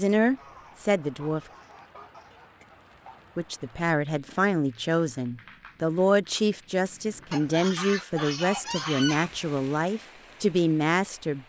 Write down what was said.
"Prisoner," said the dwarf, which the parrot had finally chosen, "the Lord Chief Justice condemns you for the rest of your natural life to be master